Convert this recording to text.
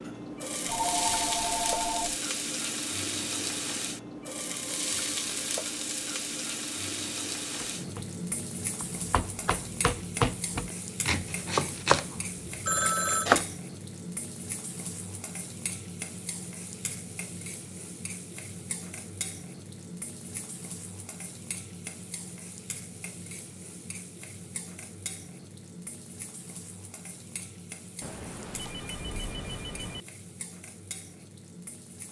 (no speech)